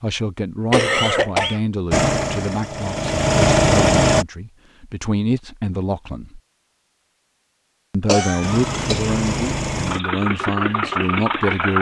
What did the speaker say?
I shall get right across by Gandaloo to the mucklots of the country between it and the Lachlan. And though they'll work for their own good and on their own farms, you'll not get a girl